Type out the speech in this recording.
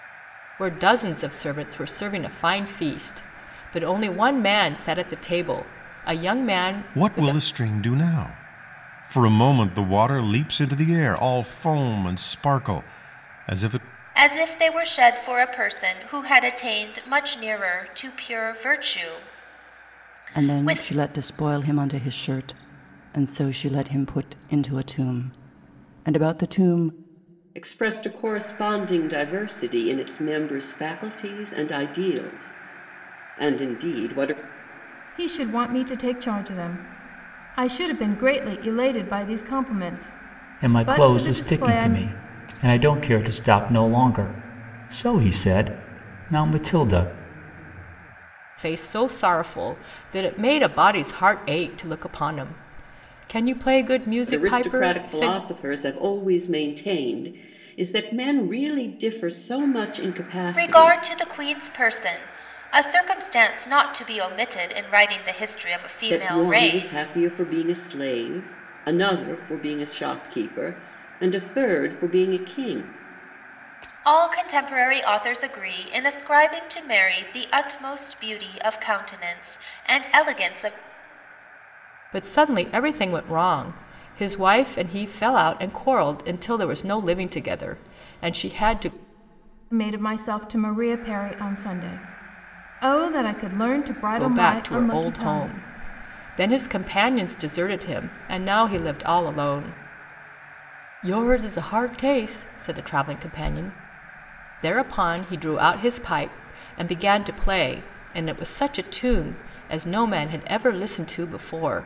where dozens of servants were serving a fine feast. But only one man sat at the table, a young man. What will the stream do now? For a moment the water leaps into the air, all foam and sparkle, as if they were shed for a person who had attained much nearer to pure virtue. And then she let despoil him unto his shirt, and so she let him put into a tomb. And about the tomb expressed a corresponding diversity in its members' faculties and ideals. And indeed, he should want me to take charge of them. I should have been greatly elated by these compliments. And my clothes is sticking to me, and I don't care to stop no longer. So, he said, now Matilda. Face so sorrowful that it made a body's heart ache to look upon him. Can you play good music, Piper? Aristocratic philosophers have always maintained is that men really differ so much in capacity. Regard to the Queen's person, a circumstance not to be omitted in writing the history of a female reign. One is happier for being a slave, another for being a shopkeeper, and a third for being a king. All contemporary authors agree in ascribing to Mary the utmost beauty of countenance and elegance of. But suddenly everything went wrong. His wife and he fell out and quarreled until there was no living together, and she had to maid of myself to Maria Perry on Sunday. Oh, that I could learn to bridle my back to her old home. Then his companions deserted him, and now he lived all alone. Yours is a hard case, said the traveling companion. Thereupon he drew out his pipe and began to play, and it was such a tune as no man had ever listened to before.